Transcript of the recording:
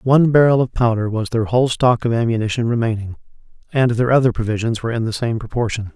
1 barrel of powder was their whole stock of ammunition remaining, and their other provisions were in the same proportion.